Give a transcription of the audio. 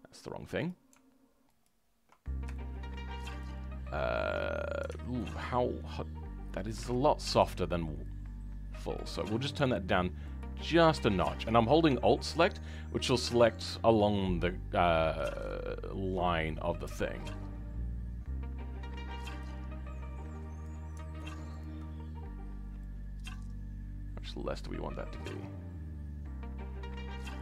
That's the wrong thing. Ooh, how hot? That is a lot softer than full, so we'll just turn that down just a notch. And I'm holding Alt Select, which will select along the line of the thing. How much less do we want that to be?